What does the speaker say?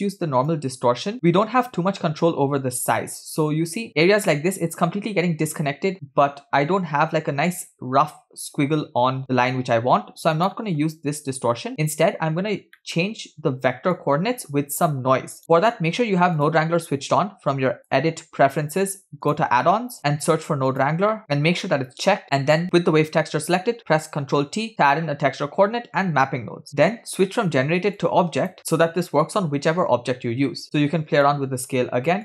use the normal distortion, we don't have too much control over the size. So you see areas like this, it's completely getting disconnected, but I don't have like a nice rough squiggle on the line which I want. So I'm not going to use this distortion. Instead, I'm going to change the vector coordinates with some noise. For that, make sure you have Node Wrangler switched on. From your edit preferences, go to add-ons and search for Node Wrangler and make sure that it's checked. And then with the wave texture selected, press Ctrl T to add in a texture coordinate and mapping nodes. Then switch from generated to object so that this works on whichever object you use. So you can play around with the scale again.